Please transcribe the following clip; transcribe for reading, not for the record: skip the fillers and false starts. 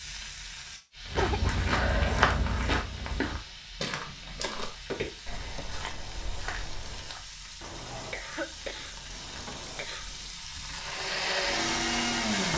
(no speech)